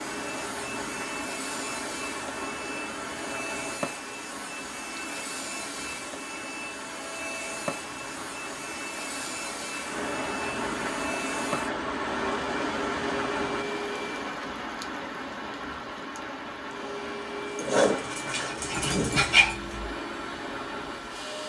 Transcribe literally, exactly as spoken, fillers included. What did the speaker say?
(no speech)